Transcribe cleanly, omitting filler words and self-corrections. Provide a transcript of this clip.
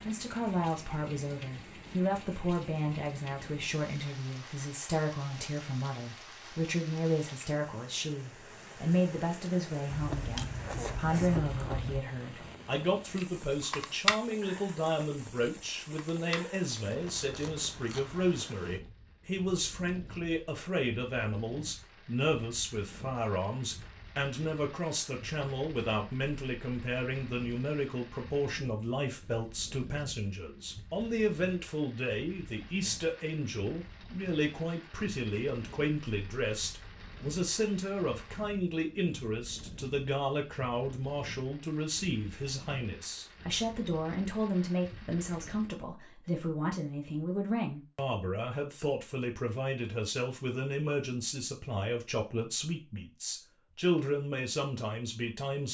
Mr. Carlyle's part was over. He left the poor band exiled to a short interview with his hysterical and tearful mother, Richard nearly as hysterical as she, and made the best of his way home again, pondering over what he had heard. I got through the post a charming little diamond brooch with the name Esme set in a sprig of rosemary. He was frankly afraid of animals, nervous with firearms, and never crossed the Channel without mentally comparing the numerical proportion of lifebelts to passengers. On the eventful day, the Easter Angel, really quite prettily and quaintly dressed, was a centre of kindly interest to the gala crowd marshalled to receive His Highness. I shut the door and told them to make themselves comfortable, that if we wanted anything we would ring. Barbara had thoughtfully provided herself with an emergency supply of chocolate sweetmeats. Children may sometimes be time